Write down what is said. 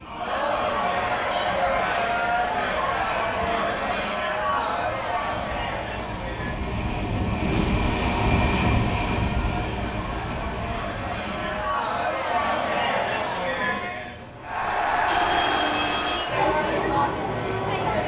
(no speech)